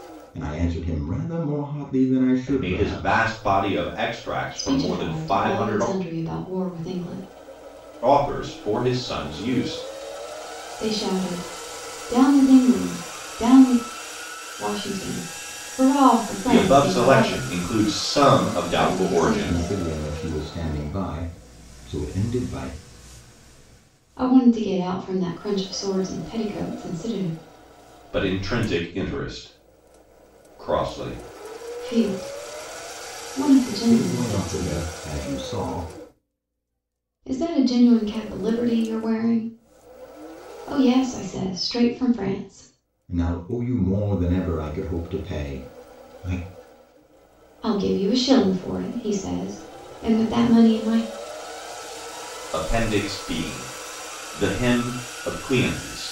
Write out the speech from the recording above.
and I answered him rather more hotly than I should. His vast body of extracts from more than 500 about war with England. Authors for his son's use. They shouted, "Down with England! Down with Washington! Hurrah for France!" The above selection includes some of doubtful origin. She was standing by, so it ended by, "I wanted to get out from that crunch of swords and petticoats and sit in." But intrinsic interest. Crossly. Phew. One of the gentlemen. As you saw. Is that a genuine cap of liberty you're wearing? Oh yes, I says, straight from France. And I'll owe you more than ever I could hope to pay. I'll give you a shilling for it, he says. And with that money in my... Appendix B. The Hymn of Cleanthes.